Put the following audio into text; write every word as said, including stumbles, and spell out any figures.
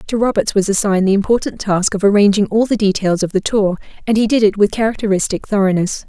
To Roberts was assigned the important task of arranging all the details of the tour, and he did it with characteristic thoroughness.